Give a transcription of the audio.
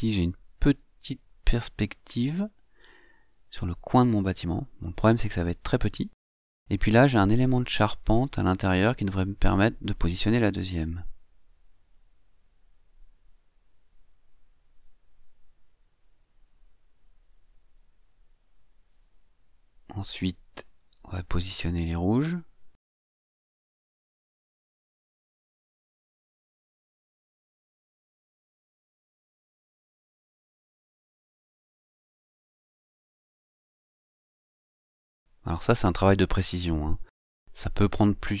ici j'ai une petite perspective sur le coin de mon bâtiment. Bon, le problème c'est que ça va être très petit. Et puis là j'ai un élément de charpente à l'intérieur qui devrait me permettre de positionner la deuxième. Ensuite, on va positionner les rouges. Alors ça, c'est un travail de précision, hein. Ça peut prendre plus